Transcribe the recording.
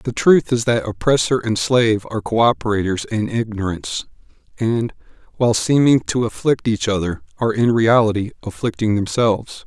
The truth is that oppressor and slave are cooperators in ignorance, and, while seeming to afflict each other, are in reality afflicting themselves.